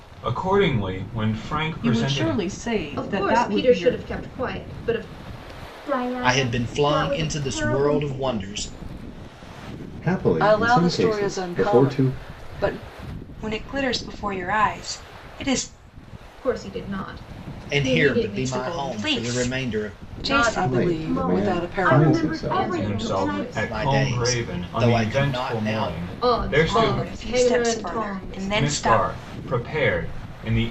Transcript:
Accordingly, when Frank presented... You would surely say of course, Peter should have kept quiet, but if... I had been flung into this world of wonders. Happily, I allow the story as uncommon, but when it glitters before your eyes, it is... Of course he did not. And here would be my home for the remainder of... Jason, I believe, without a parallel himself at Combe Raven on the eventful morning. There stood Miss Garth, prepared in the